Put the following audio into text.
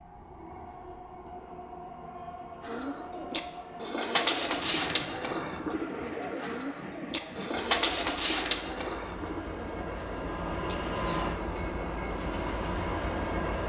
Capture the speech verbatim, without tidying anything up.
(no speech)